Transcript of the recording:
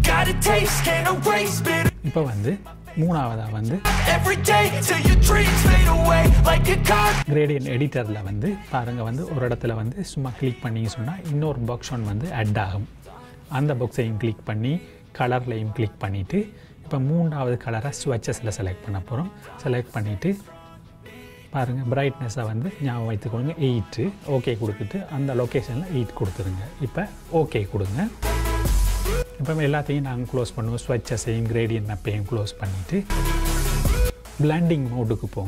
இப்போ வந்து மூணாவதா வந்து கிரேடியன்ட் எடிட்டரில் வந்து பாருங்கள் வந்து ஒரு இடத்துல வந்து சும்மா கிளிக் பண்ணி சொன்னால் இன்னொரு பாக்ஸ் ஒன் வந்து ஆட் ஆகும். அந்த பாக்ஸையும் கிளிக் பண்ணி கலர்லையும் கிளிக் பண்ணிவிட்டு இப்போ மூணாவது கலரை ஸ்வட்சஸில் செலக்ட் பண்ண போகிறோம். செலக்ட் பண்ணிவிட்டு பாருங்கள் பிரைட்னஸை வந்து ஞாபகம் வைத்துக்கொள்ளுங்க 8 ஓகே கொடுத்துட்டு அந்த லொக்கேஷனில் 8 கொடுத்துருங்க. இப்போ ஓகே கொடுங்க. இப்போ எல்லாத்தையும் நாங்கள் க்ளோஸ் பண்ணுவோம். ஸ்வட்சஸையும் கிரேடியன்ட் மேப்பையும் க்ளோஸ் பண்ணிவிட்டு பிளெண்டிங் மோடுக்கு போங்க.